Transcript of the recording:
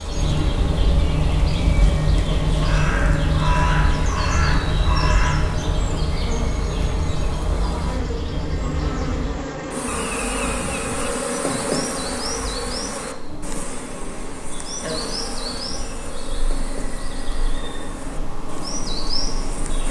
(no speech)